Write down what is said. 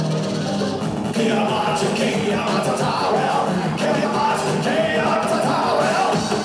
(no speech)